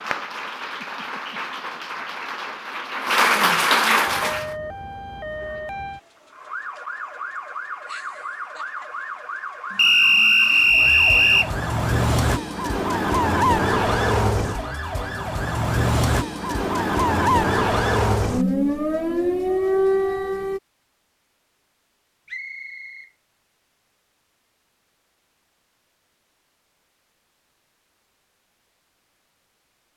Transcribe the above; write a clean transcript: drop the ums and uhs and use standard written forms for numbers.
(no speech)